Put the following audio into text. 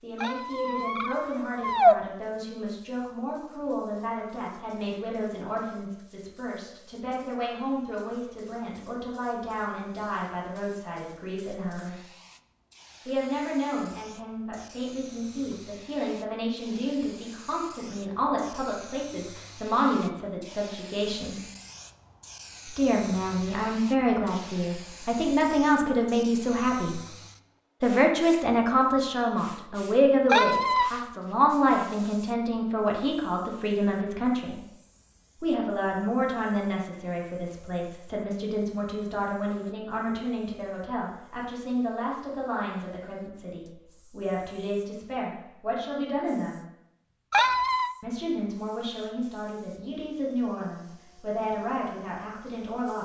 The emaciated and broken-hearted crowd of those whom a stroke more cruel than that of death had made widows and orphans dispersed, to beg their way home through a wasted land, or to lie down and die by the roadside of grief and hunger. We have never known, and can but faintly conceive, the feelings of a nation doomed to see constantly in all its public places the monuments of its subjugation. Dear Manly, I am very glad for you. I think nothing else could have made you so happy. The virtuous and accomplished Charlemont, a Whig of the Whigs, passed a long life in contending for what he called the freedom of his country. "We have allowed more time than necessary for this place," said Mr. Dinsmore to his daughter one evening on returning to their hotel, after seeing the last of the lines of the Crescent City. "We have 2 days to spare. What shall be done in them?" Mr. Dinsmore was showing his daughter the beauties of New Orleans, where they had arrived without accident or loss.